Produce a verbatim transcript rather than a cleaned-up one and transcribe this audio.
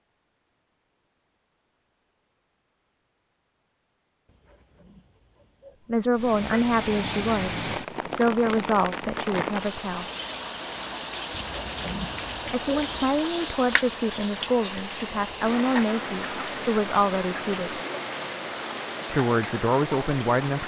Miserable and unhappy as she was, Sylvia resolved that she would never tell. As she went smilingly towards her seat in the schoolroom, she passed Eleanor Macy, who was already seated. Afterwards, the door was opened wide enough